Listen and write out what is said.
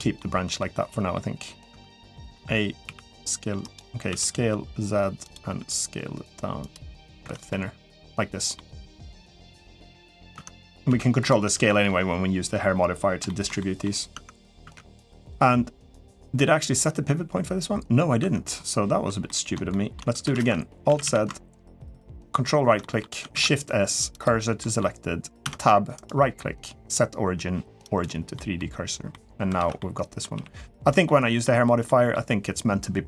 keep the branch like that for now, I think. A scale, okay, scale Z and scale it down a bit thinner, like this. And we can control the scale anyway when we use the hair modifier to distribute these. And did I actually set the pivot point for this one? No, I didn't. So that was a bit stupid of me. Let's do it again. Alt Z, Control right click, Shift S, cursor to selected, Tab, right click, set origin, origin to 3D cursor. And now we've got this one. I think when I use the hair modifier, I think it's meant to be